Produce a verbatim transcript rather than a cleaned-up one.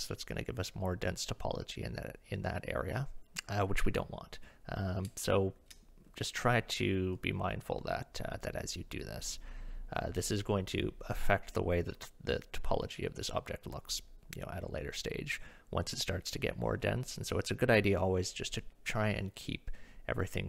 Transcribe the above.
So that's going to give us more dense topology in that, in that area, uh, which we don't want. Um, so just try to be mindful that, uh, that as you do this, uh, this is going to affect the way that the topology of this object looks, you know, at a later stage once it starts to get more dense. And so it's a good idea always just to try and keep everything